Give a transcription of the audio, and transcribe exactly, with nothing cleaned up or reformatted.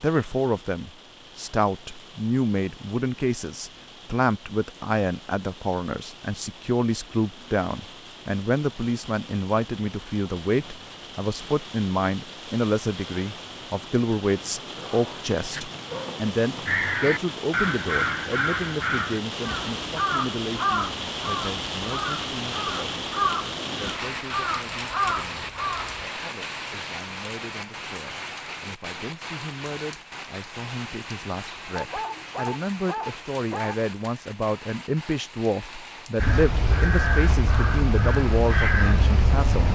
There were four of them, stout, new-made wooden cases, clamped with iron at the corners and securely screwed down, and when the policeman invited me to feel the weight, I was put in mind, in a lesser degree, of Dilworthwaite's oak chest. And then Gertrude opened the door, admitting Mister Jameson and a slightly middle-aged man who was more than than Gertrude was murdered. Harold is lying murdered on the floor, and if I didn't see him murdered, I saw him take his last breath. I remembered a story I read once about an impish dwarf that lived in the spaces between the double walls of an ancient castle.